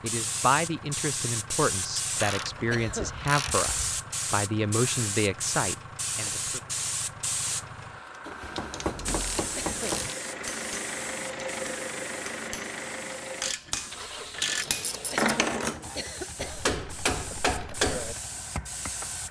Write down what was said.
It is by the interest and importance that experiences have for us, by the emotions they excite, and